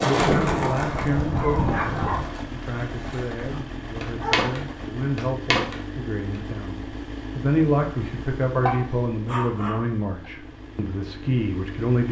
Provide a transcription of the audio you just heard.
The last pyramid photo, the track is clear ahead, weather clear, the wind helpful, degrading down. With any luck, we should pick up our depot in the middle of the morning march. The ski, which could only be